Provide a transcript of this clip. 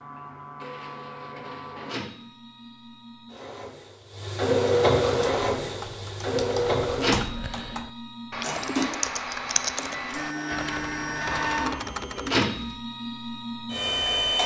(no speech)